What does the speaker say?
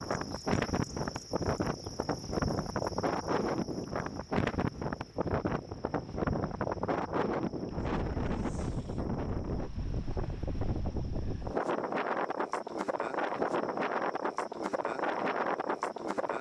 (no speech)